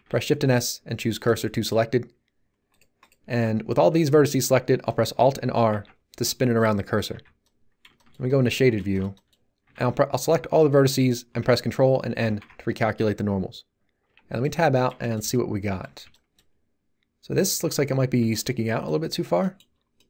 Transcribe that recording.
Press Shift and S and choose Cursor to Selected. And with all these vertices selected, I'll press Alt and R to spin it around the cursor. Let me go into Shaded View. And I'll select all the vertices and press Control and N to recalculate the normals. And let me tab out and see what we got. So this looks like it might be sticking out a little bit too far.